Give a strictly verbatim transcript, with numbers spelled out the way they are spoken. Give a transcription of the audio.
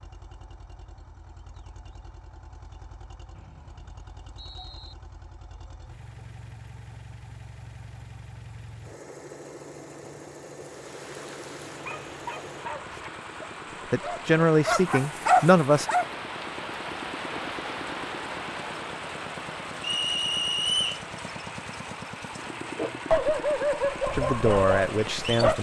That, generally speaking, none of us... of the door at which stands the